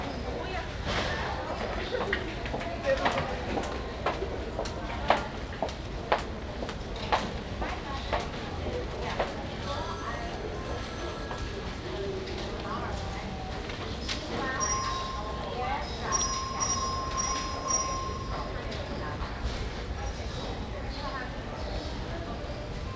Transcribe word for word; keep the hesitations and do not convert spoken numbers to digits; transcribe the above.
(no speech)